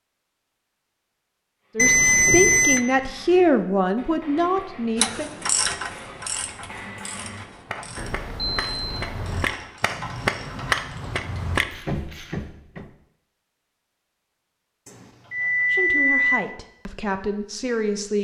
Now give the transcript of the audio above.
thinking that here one would not need the... to her height. Captain seriously